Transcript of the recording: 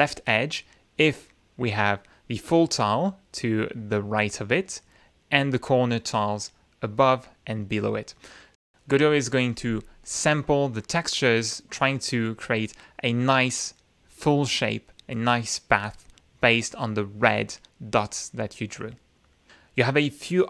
left edge if we have the full tile to the right of it and the corner tiles above and below it. Godot is going to sample the textures, trying to create a nice full shape, a nice path based on the red dots that you drew. You have a few